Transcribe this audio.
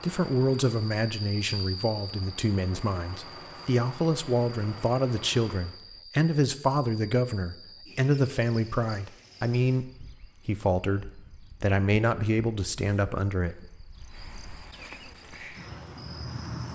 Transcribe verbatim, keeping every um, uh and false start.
Different worlds of imagination revolved in the two men's minds. Theophilus Waldron thought of the children, and of his father the governor, and of the family pride. "I mean," he faltered, "that I may not be able to stand up under it."